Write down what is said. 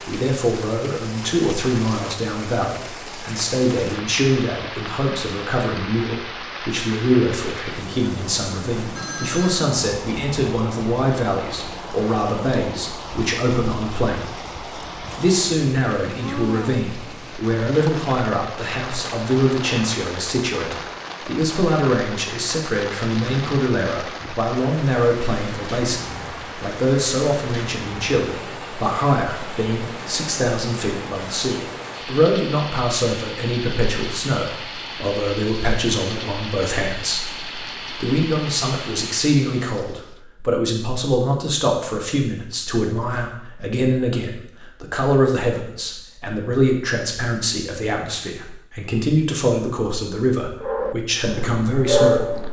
We therefore rode 2 or 3 miles down the valley and stayed there the ensuing day in hopes of recovering the mule, which the Arua thought had been hidden in some ravine. Before sunset we entered one of the wide valleys, or rather bays, which open on the plain. This soon narrowed into a ravine, where a little higher up the house of Villa Vicencio is situated. The Uspallata range is separated from the main Cordillera by a long narrow plain or basin, like those so often mentioned in Chile, but higher, being 6,000 feet above the sea. The road did not pass over any perpetual snow, although there were patches of it on both hands. The wind on the summit was exceedingly cold, but it was impossible not to stop for a few minutes to admire, again and again, the colour of the heavens and the brilliant transparency of the atmosphere, and continued to follow the course of the river, which had become very small,